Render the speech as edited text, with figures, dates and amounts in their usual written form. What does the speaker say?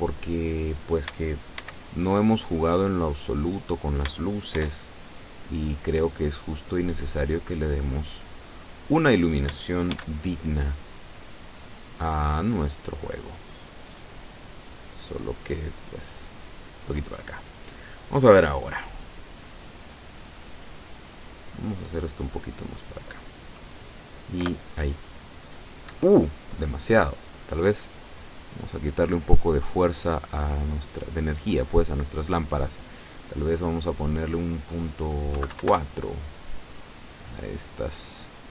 porque pues que no hemos jugado en lo absoluto con las luces, y creo que es justo y necesario que le demos una iluminación digna a nuestro juego. Solo que pues un poquito para acá. Vamos a ver ahora. Vamos a hacer esto un poquito más para acá. Y ahí. Demasiado. Tal vez vamos a quitarle un poco de fuerza de energía pues a nuestras lámparas. Tal vez vamos a ponerle un 0.4 a estas